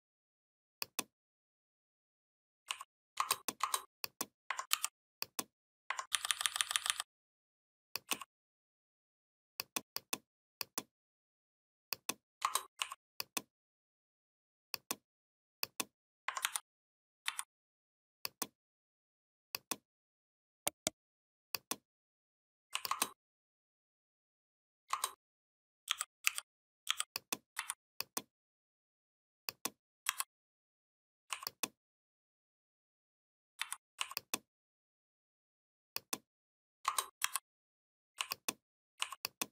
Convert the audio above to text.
(no speech)